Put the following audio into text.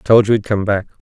Told you he'd come back.